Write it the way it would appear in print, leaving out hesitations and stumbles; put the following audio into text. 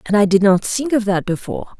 And I did not think of that before.